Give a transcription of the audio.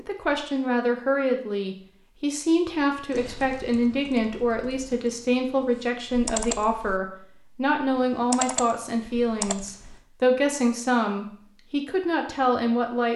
the question rather hurriedly. He seemed half to expect an indignant or at least a disdainful rejection of the offer, not knowing all my thoughts and feelings, though guessing some. He could not tell in what light